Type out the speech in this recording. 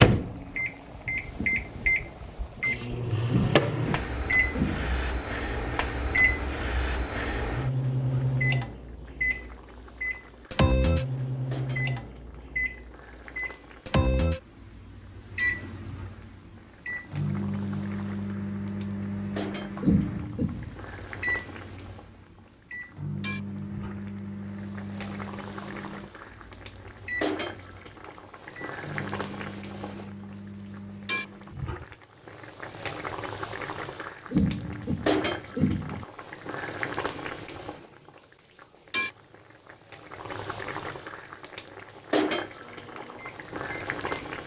(no speech)